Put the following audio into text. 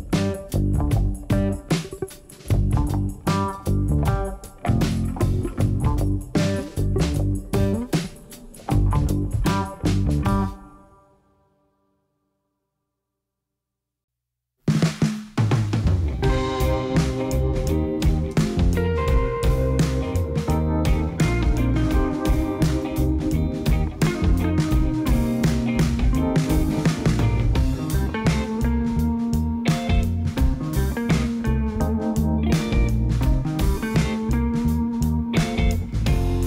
(no speech)